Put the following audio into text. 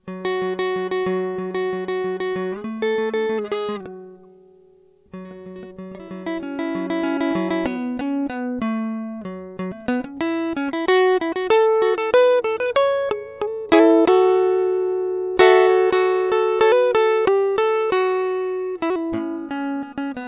(no speech)